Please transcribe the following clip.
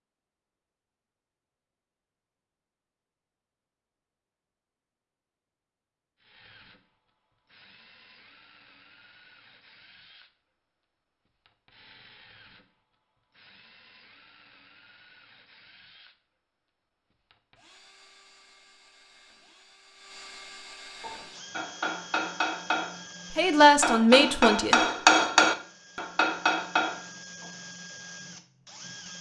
Paid last on May 20th.